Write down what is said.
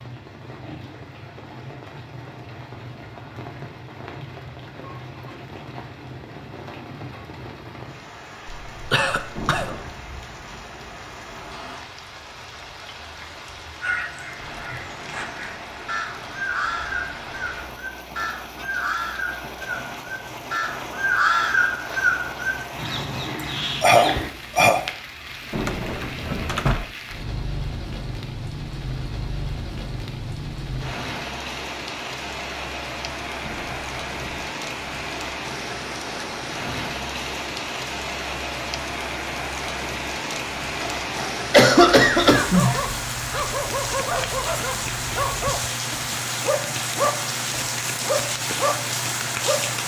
(no speech)